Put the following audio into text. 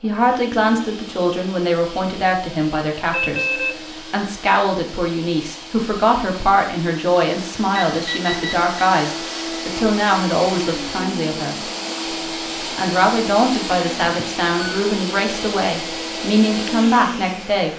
He hardly glanced at the children when they were pointed out to him by their captors, and scowled at poor Eunice, who forgot her part in her joy and smiled as she met the dark eyes that till now had always looked kindly at her. And rather daunted by the savage sound, Reuben raced away, meaning to come back next day